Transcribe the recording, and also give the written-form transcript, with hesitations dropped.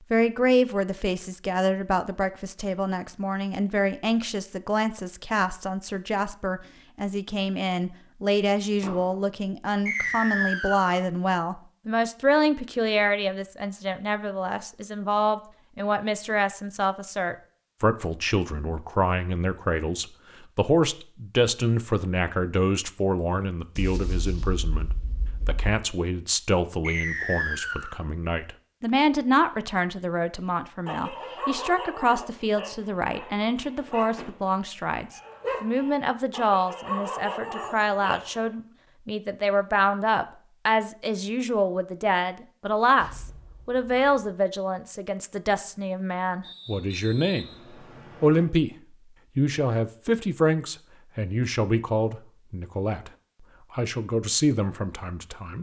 Very grave were the faces gathered about the breakfast table next morning, and very anxious the glances cast on Sir Jasper as he came in, late as usual, looking uncommonly blithe and well. The most thrilling peculiarity of this incident, nevertheless, is involved in what Mr. S. himself assert. Fretful children were crying in their cradles. The horse destined for the knacker dozed forlorn in the field of his imprisonment. The cats waited stealthily in corners for the coming night. The man did not return to the road to Montfermeil. He struck across the fields to the right, and entered the forest with long strides. The movement of the jaws in this effort to cry aloud showed me that they were bound up, as is usual with the dead. But alas, what avails the vigilance against the destiny of man? What is your name? Olympie. You shall have 50 francs, and you shall be called Nicolette. I shall go to see them from time to time.